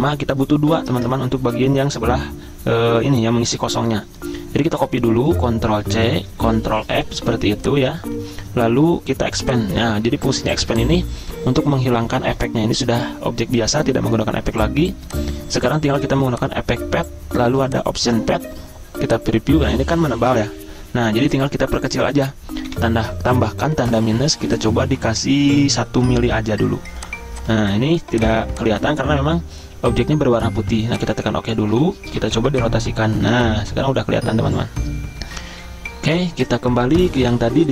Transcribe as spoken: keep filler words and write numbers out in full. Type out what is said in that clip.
Maka kita butuh dua teman-teman untuk bagian yang sebelah uh, ini yang mengisi kosongnya. Jadi kita copy dulu, Ctrl C, Ctrl F seperti itu ya. Lalu kita expand. Nah, jadi fungsinya expand ini untuk menghilangkan efeknya. Ini sudah objek biasa, tidak menggunakan efek lagi. Sekarang tinggal kita menggunakan efek pad, lalu ada option pad. Kita preview. Nah, ini kan menebal ya. Nah, jadi tinggal kita perkecil aja. Tanda tambahkan tanda minus, kita coba dikasih satu mili aja dulu. Nah, ini tidak kelihatan karena memang objeknya berwarna putih. Nah, kita tekan OK dulu, kita coba dirotasikan. Nah, sekarang udah kelihatan teman-teman. Oke, kita kembali ke yang tadi.